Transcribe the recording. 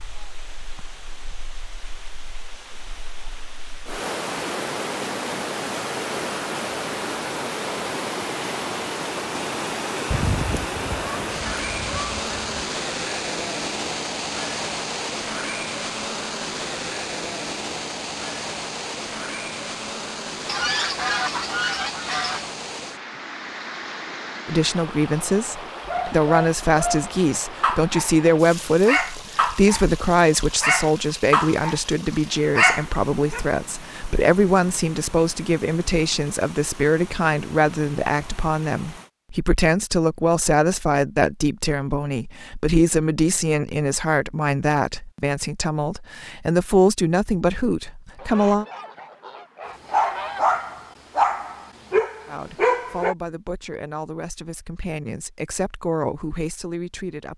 Additional grievances? They'll run as fast as geese. Don't you see they're web-footed? These were the cries which the soldiers vaguely understood to be jeers and probably threats, but every one seemed disposed to give imitations of this spirited kind rather than to act upon them. He pretends to look well satisfied, that deep Teremboni, but he's a Medicean in his heart, mind that, advancing tumult, and the fools do nothing but hoot. Come along. Followed by the butcher and all the rest of his companions, except Goro, who hastily retreated up